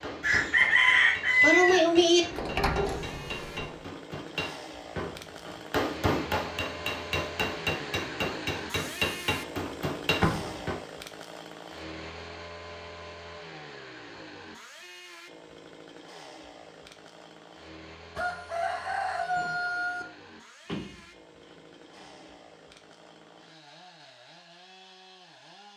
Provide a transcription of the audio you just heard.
Parang may umiit.